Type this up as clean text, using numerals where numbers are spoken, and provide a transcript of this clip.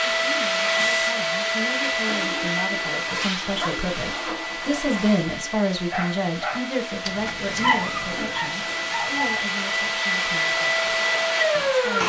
modified for some special purpose. This has been, as far as we can judge, either for direct or indirect protection, or as an exception to manufacture. As far as